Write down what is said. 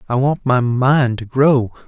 I want my mind to grow.